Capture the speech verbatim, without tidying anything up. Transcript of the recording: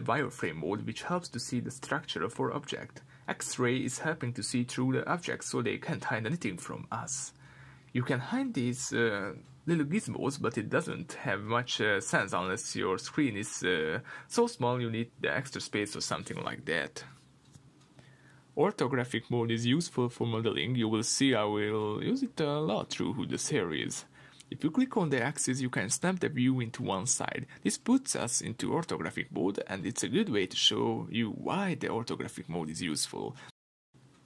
wireframe mode, which helps to see the structure of our object. X-ray is helping to see through the object so they can't hide anything from us. You can hide these uh, little gizmos, but it doesn't have much uh, sense unless your screen is uh, so small you need the extra space or something like that. Orthographic mode is useful for modeling. You will see I will use it a lot through the series. If you click on the axis, you can snap the view into one side. This puts us into orthographic mode, and it's a good way to show you why the orthographic mode is useful.